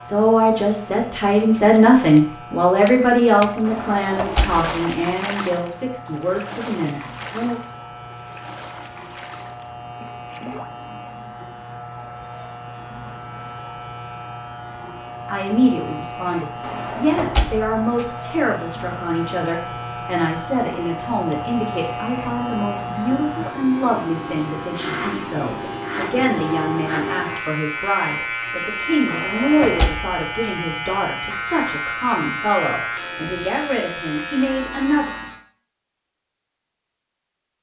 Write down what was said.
So I just sat tight and said nothing, while everybody else in the clan was talking Anne and Bill 60 words to the minute. I immediately responded, "Yes, they are most terrible struck on each other," and I said it in a tone that indicated I thought it a most beautiful and lovely thing that they should be so. Again the young man asked for his bride, but the king was annoyed at the thought of giving his daughter to such a common fellow, and to get rid of him he made another